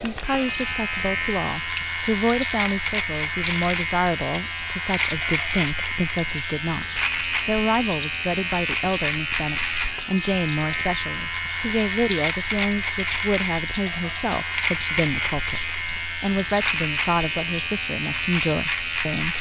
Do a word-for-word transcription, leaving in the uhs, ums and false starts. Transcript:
These parties were accessible to all. To avoid a family circle is even more desirable to such as did think than such as did not. Their arrival was dreaded by the elder Miss Bennet, and Jane more especially, who gave Lydia the feelings which would have attended herself had she been the culprit, and was wretched in the thought of what her sister must endure.